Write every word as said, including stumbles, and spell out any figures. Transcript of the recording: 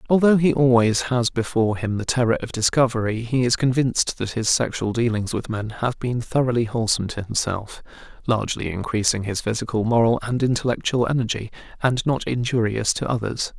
Although he always has before him the terror of discovery, he is convinced that his sexual dealings with men have been thoroughly wholesome to himself, largely increasing his physical, moral, and intellectual energy, and not injurious to others.